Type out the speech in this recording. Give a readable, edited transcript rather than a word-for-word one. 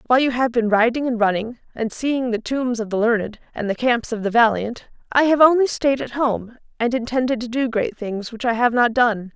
While you have been riding and running, and seeing the tombs of the learned, and the camps of the valiant, I have only stayed at home, and intended to do great things which I have not done.